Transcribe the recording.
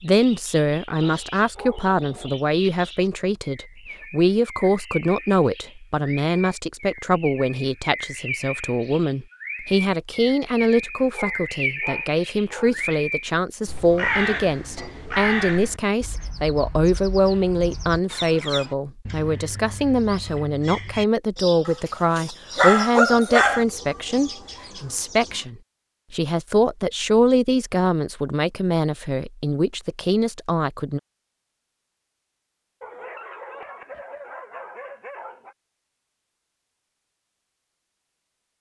"Then, sir, I must ask your pardon for the way you have been treated. We, of course, could not know it, but a man must expect trouble when he attaches himself to a woman." He had a keen analytical faculty that gave him truthfully the chances for and against, and in this case, they were overwhelmingly unfavourable. They were discussing the matter when a knock came at the door with the cry, "All hands on deck for inspection." Inspection! She had thought that surely these garments would make a man of her in which the keenest eye could not.